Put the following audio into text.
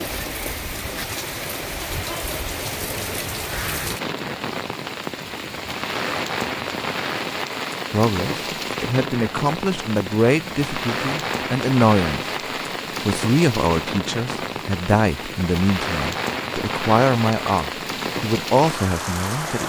Progress had been accomplished under great difficulty and annoyance, for 3 of our teachers had died in the meantime to acquire my art. You would also have known that